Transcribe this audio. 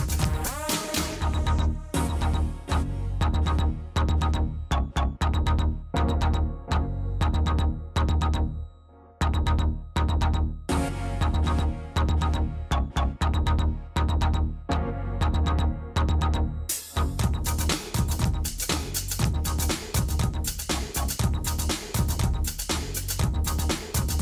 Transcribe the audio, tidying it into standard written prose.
(no speech)